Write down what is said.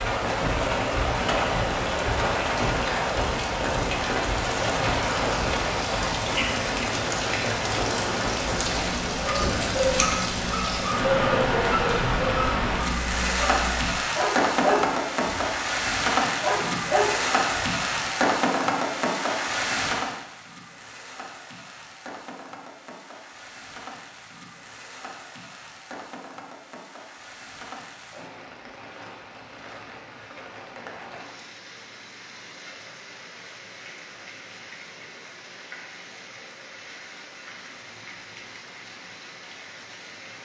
(no speech)